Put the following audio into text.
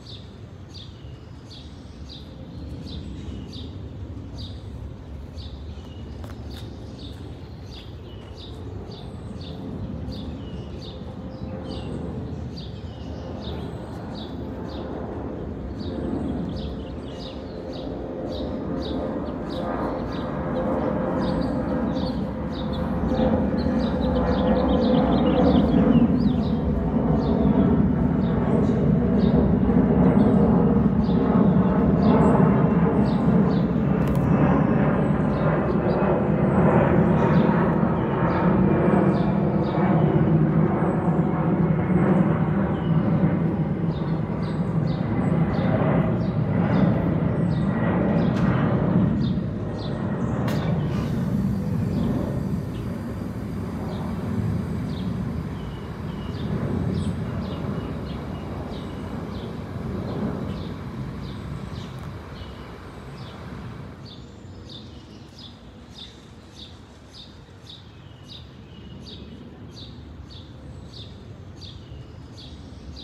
(no speech)